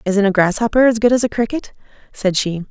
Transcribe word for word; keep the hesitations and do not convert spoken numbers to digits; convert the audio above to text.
"Isn't a grasshopper as good as a cricket?" said she.